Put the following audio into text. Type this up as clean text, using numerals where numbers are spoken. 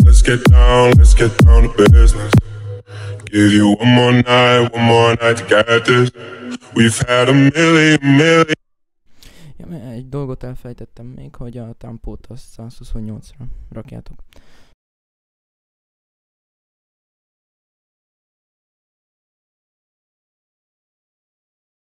Let's get down to business. Give you one more night to get this. We've had a million. Ja, egy dolgot elfejtettem még, hogy a tempót azt 128-ra rakjátok.